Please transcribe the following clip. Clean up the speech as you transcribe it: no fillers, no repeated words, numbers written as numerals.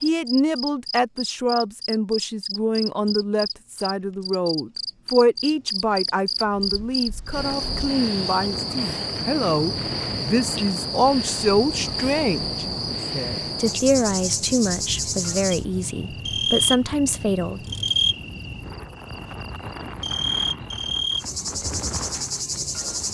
He had nibbled at the shrubs and bushes growing on the left side of the road, for at each bite I found the leaves cut off clean by his teeth. "Hello, this is all so strange," he said. To theorize too much was very easy, but sometimes fatal.